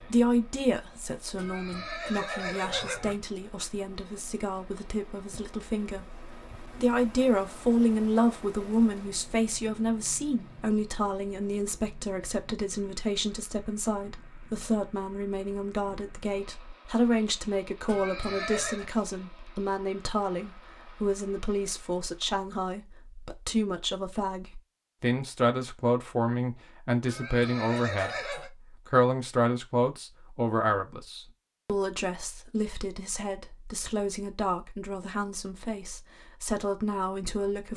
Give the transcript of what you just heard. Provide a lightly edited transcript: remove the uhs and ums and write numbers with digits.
"The idea," said Sir Norman, knocking the ashes daintily off the end of his cigar with the tip of his little finger. "The idea of falling in love with a woman whose face you have never seen." Only Tarling and the inspector accepted his invitation to step inside. The third man, remaining on guard at the gate, had arranged to make a call upon a distant cousin, a man named Tarling, who was in the police force at Shanghai, but too much of a fag. Thin stratus cloud forming and dissipating overhead. Curling stratus clouds over Erebus. Full address lifted his head, disclosing a dark and rather handsome face, settled now into a look of